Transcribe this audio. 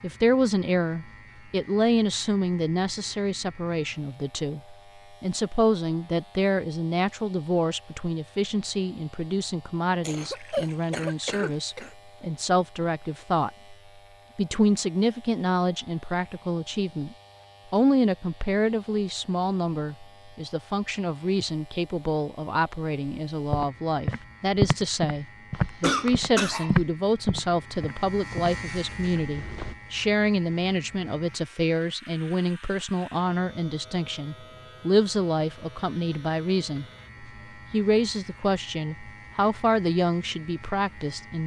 If there was an error, it lay in assuming the necessary separation of the two, and supposing that there is a natural divorce between efficiency in producing commodities and rendering service, and self-directive thought, between significant knowledge and practical achievement. Only in a comparatively small number is the function of reason capable of operating as a law of life. That is to say, the free citizen who devotes himself to the public life of his community, sharing in the management of its affairs and winning personal honor and distinction, lives a life accompanied by reason. He raises the question how far the young should be practiced in